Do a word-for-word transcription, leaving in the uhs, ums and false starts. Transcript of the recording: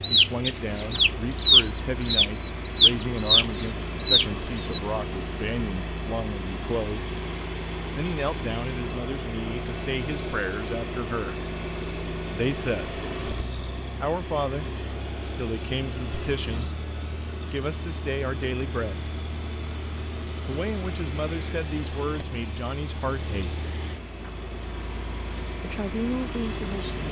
He flung it down, reached for his heavy knife, raising an arm against the second piece of rock which Banyan flung as he closed. Then he knelt down at his mother's knee to say his prayers after her. They said, Our Father, till they came to the petition, give us this day our daily bread. The way in which his mother said these words made Johnny's heart ache. The tribunal being positioned